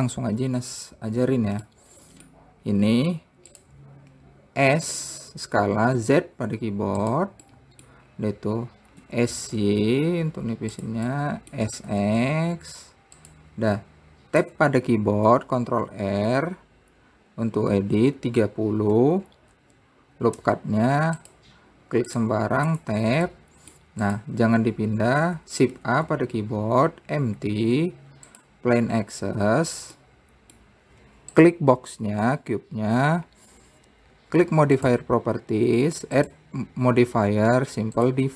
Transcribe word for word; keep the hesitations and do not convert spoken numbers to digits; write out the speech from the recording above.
langsung aja Ines ajarin ya. Ini S skala Z pada keyboard, itu S Y untuk nipisinnya, S X, dah tab pada keyboard, Ctrl R untuk edit tiga puluh, loop cut-nya klik sembarang, tab. Nah, jangan dipindah, Shift A pada keyboard, empty, plain access, klik box-nya, cube-nya, klik modifier properties, add modifier simple div.